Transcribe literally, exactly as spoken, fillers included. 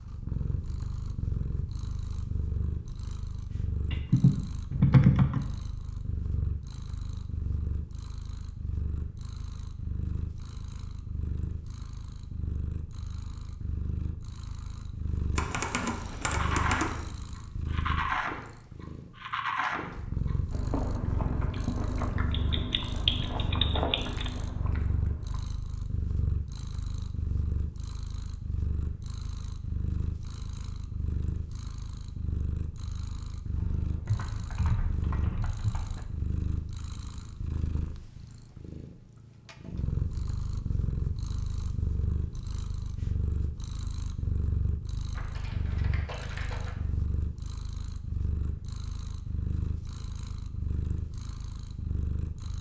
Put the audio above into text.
(no speech)